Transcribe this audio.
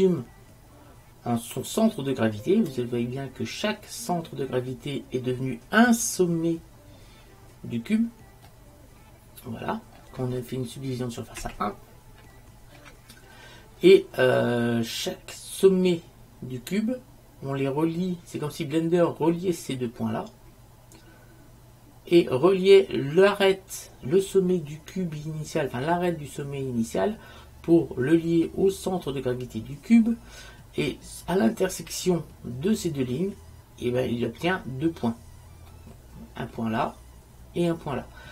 son centre de gravité. Vous voyez bien que chaque centre de gravité est devenu un sommet du cube. Voilà, quand on a fait une subdivision de surface à 1. Et chaque sommet du cube, on les relie, c'est comme si Blender reliait ces deux points-là. Et reliait l'arête, le sommet du cube initial, enfin l'arête du sommet initial, pour le lier au centre de gravité du cube. Et à l'intersection de ces deux lignes, et ben, il obtient deux points. Un point là et un point là.